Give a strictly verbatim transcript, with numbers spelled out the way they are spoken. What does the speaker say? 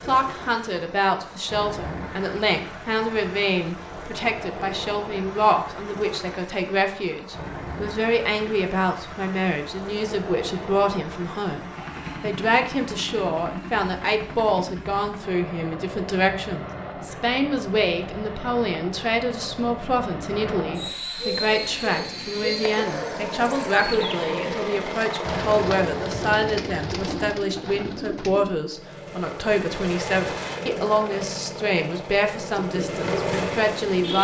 Clark hunted about for shelter, and at length found a ravine protected by shelving rocks under which they could take refuge. He was very angry about my marriage, the news of which had brought him from home. They dragged him to shore, and found that eight balls had gone through him in different directions. Spain was weak, and Napoleon traded a small province in Italy for the great tract of Louisiana. They travelled rapidly until the approach of cold weather decided them to establish winter quarters on October twenty-seventh. Along this stream was bare for some distance, but gradually